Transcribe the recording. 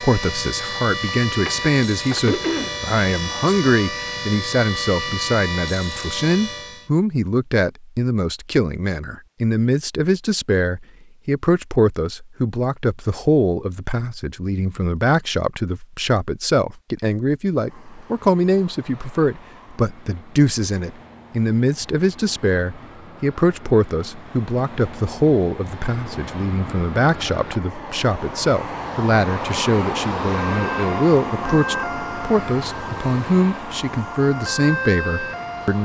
Porthos's heart began to expand as he said, "I am hungry," and he sat himself beside Madame Truchen, whom he looked at in the most killing manner. In the midst of his despair, he approached Porthos, who blocked up the whole of the passage leading from the back shop to the shop itself. Get angry if you like, or call me names if you prefer it, but the deuce is in it. In the midst of his despair, he approached Porthos, who blocked up the whole of the passage leading from the back shop to the shop itself. The latter, to show that she bore no ill will, approached Porthos, upon whom she conferred the same favor.